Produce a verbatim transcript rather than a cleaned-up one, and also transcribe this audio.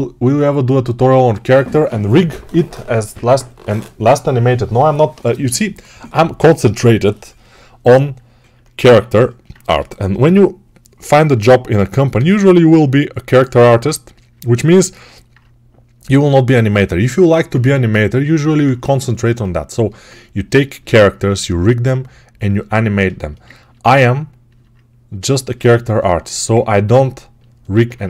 We will ever do a tutorial on character and rig it as last and last animated. No, I'm not. Uh, you see, I'm concentrated on character art. And when you find a job in a company, usually you will be a character artist, which means you will not be animator. If you like to be animator, usually you concentrate on that. So you take characters, you rig them, and you animate them. I am just a character artist, so I don't rig and